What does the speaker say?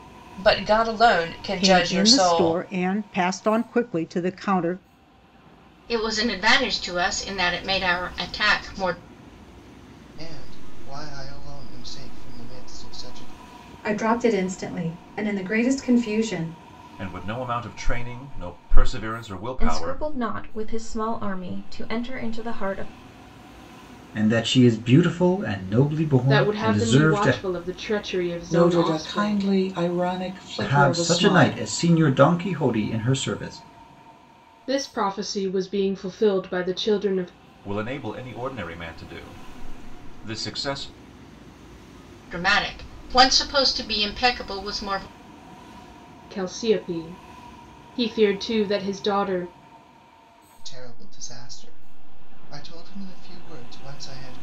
But God alone can judge your soul. The store and passed on quickly to the counter. It was an advantage to us in that it made our attack more. And why I alone am safe in the midst of such a... I dropped it instantly, and in the greatest confusion. And with no amount of training, no perseverance or willpower. And scrupled not with his small army to enter into the heart of... And that she is beautiful and nobly born, that would have them be watchful of the treachery of Zone a kindly, ironic flicker to have such a knight as Señor Don Quixote in her service. This prophecy was being fulfilled by the children of... will enable any ordinary man to do. The success... dramatic. One supposed to be impeccable was more... Chalciope. He feared too that his daughter... Terrible disaster. I told him in a few words once I had